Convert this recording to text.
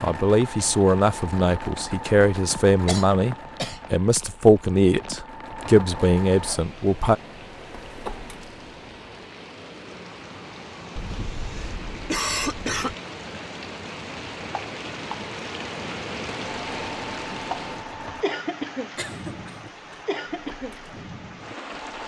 I believe he saw enough of Naples. He carried his family money, and Mr. Falconet, Gibbs being absent, will pay.